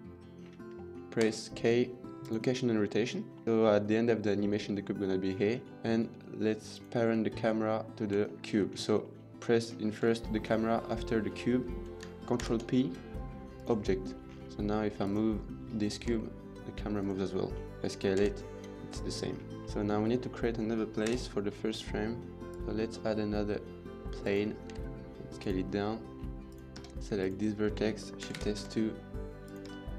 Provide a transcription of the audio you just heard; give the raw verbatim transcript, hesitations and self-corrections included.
Press K, location and rotation. So at the end of the animation the cube gonna be here, and let's parent the camera to the cube. So press in first the camera, after the cube, Control P, object. So now if I move this cube, the camera moves as well. If I scale it, it's the same. So now we need to create another place for the first frame. So let's add another plane, scale it down, select this vertex, Shift S two,